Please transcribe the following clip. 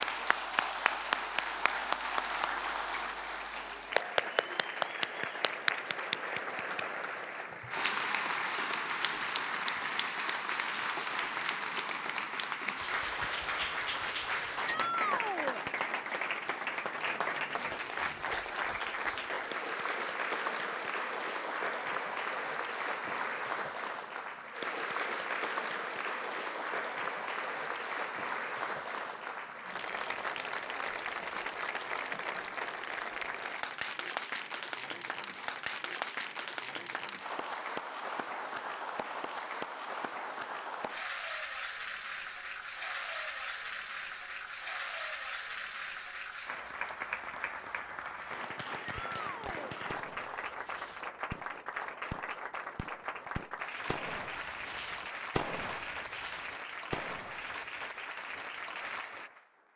(no speech)